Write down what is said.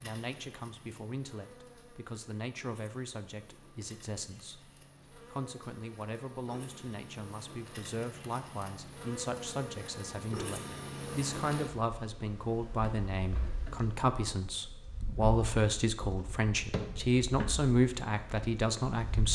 Now nature comes before intellect, because the nature of every subject is its essence. Consequently, whatever belongs to nature must be preserved likewise in such subjects as have intellect. This kind of love has been called by the name concupiscence, while the first is called friendship. He is not so moved to act that he does not act himself.